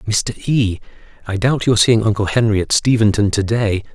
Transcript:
Mr. E, I doubt you're seeing Uncle Henry at Steventon today.